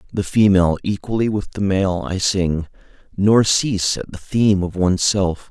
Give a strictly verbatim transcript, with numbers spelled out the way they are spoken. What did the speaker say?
The female equally with the male I sing, nor cease at the theme of oneself.